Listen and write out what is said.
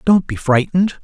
Don't be frightened.